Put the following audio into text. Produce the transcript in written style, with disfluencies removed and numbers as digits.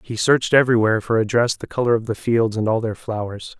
He searched everywhere for a dress the color of the fields and all their flowers.